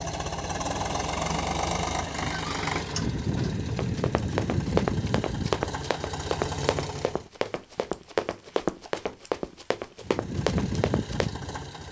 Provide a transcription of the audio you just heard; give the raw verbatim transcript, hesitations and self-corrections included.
(no speech)